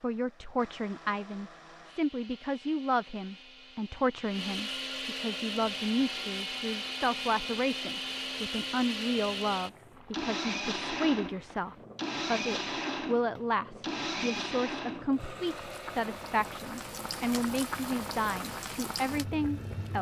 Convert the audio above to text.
For you're torturing Ivan simply because you love him, and torturing him because you love Dimitri through self-laceration with an unreal love because you've persuaded yourself of it will at last be a source of complete satisfaction and will make you resign to everything else.